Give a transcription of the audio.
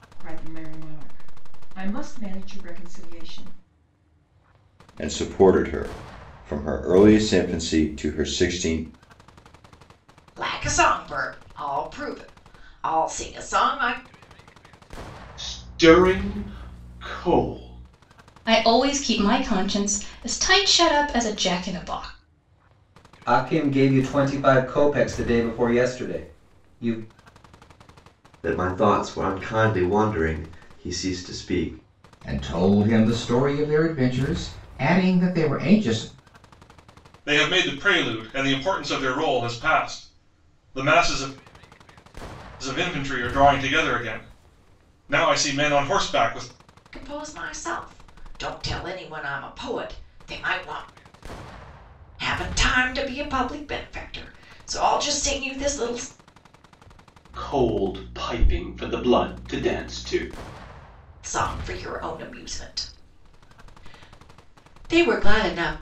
cried the merry monarch. I must manage your reconciliation. And supported her, from her earliest infancy to her 16th. Like a songbird, I'll prove it. I'll sing a song like... Stirring coal. I always keep my conscience as tight shut up as a jack-in-a-box. Akim gave you 25 kopecks the day before yesterday. You... That my thoughts were unkindly wandering, he ceased to speak. And told him the story of their adventures, adding that they were anxious. They have made the prelude, and the importance of their role has passed. The masses of infantry are drawing together again. Now I see men on horseback with... Compose myself. Don't tell anyone I'm a poet. They might want... Haven't time to be a public benefactor, so I'll just sing you this little... Cold piping for the blood to dance to. Song for your own amusement. They were glad enough